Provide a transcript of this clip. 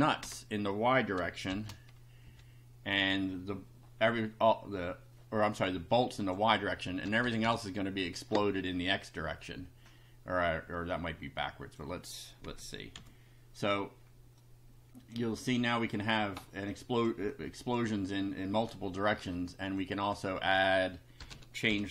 nuts in the Y direction, and the bolts in the Y direction, and everything else is going to be exploded in the X direction, or that might be backwards. But let's see. So you'll see now we can have an explosions in multiple directions, and we can also change